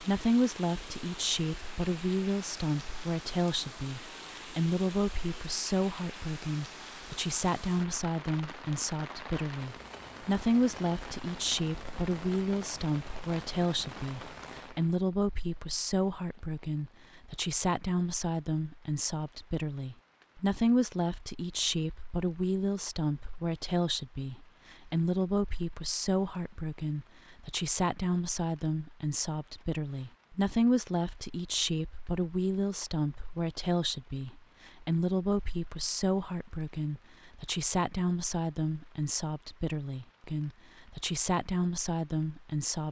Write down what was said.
Nothing was left to each sheep but a wee little stump where a tail should be, and Little Bo Peep was so heartbroken that she sat down beside them and sobbed bitterly. Nothing was left to each sheep but a wee little stump where a tail should be, and Little Bo Peep was so heartbroken that she sat down beside them and sobbed bitterly. Nothing was left to each sheep but a wee little stump where a tail should be, and Little Bo Peep was so heartbroken that she sat down beside them and sobbed bitterly. Nothing was left to each sheep but a wee little stump where a tail should be, and Little Bo Peep was so heartbroken that she sat down beside them and sobbed bitterly. That she sat down beside them and sobbed